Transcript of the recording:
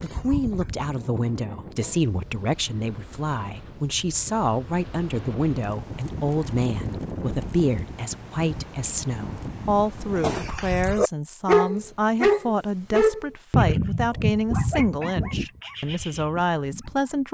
The Queen looked out of the window to see in what direction they would fly, when she saw right under the window an old man with a beard as white as snow. "All through prayers and psalms I have fought a desperate fight without gaining a single inch, and Mrs. O'Reilly's pleasant